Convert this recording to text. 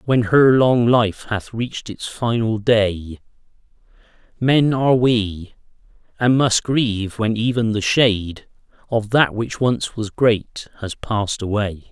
when her long life hath reached its final day. Men are we, and must grieve when even the shade of that which once was great has passed away.